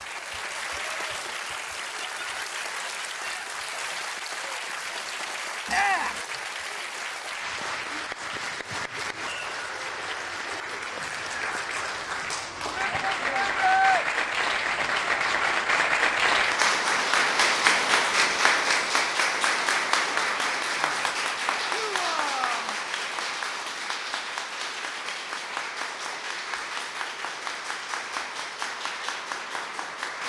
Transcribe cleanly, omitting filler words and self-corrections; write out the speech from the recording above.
(no speech)